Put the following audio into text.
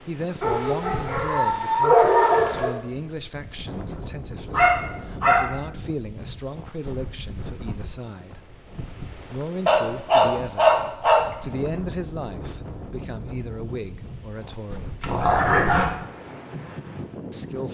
He therefore long observed the contest between the English factions attentively, but without feeling a strong predilection for either side, nor in truth did he ever, to the end of his life, become either a Whig or a Tory. Skillful